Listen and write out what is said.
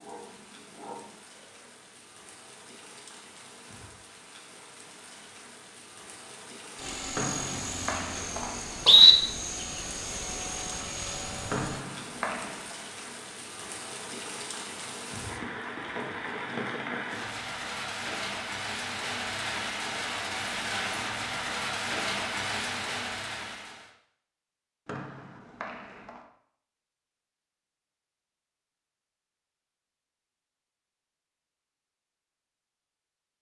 (no speech)